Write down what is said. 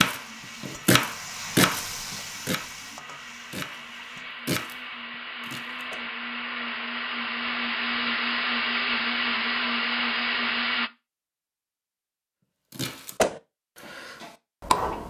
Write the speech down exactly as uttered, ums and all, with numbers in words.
(no speech)